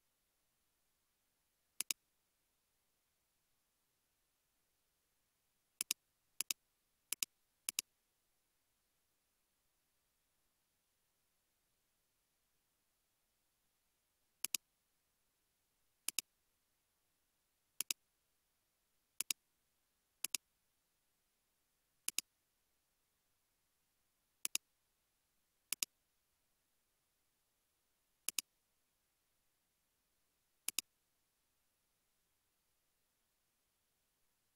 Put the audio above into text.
(no speech)